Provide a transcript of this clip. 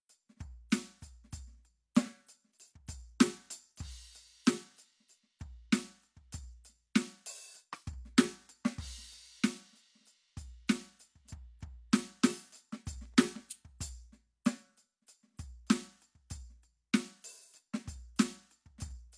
(no speech)